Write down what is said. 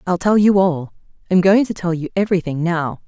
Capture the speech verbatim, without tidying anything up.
I'll tell you all. I'm going to tell you everything now.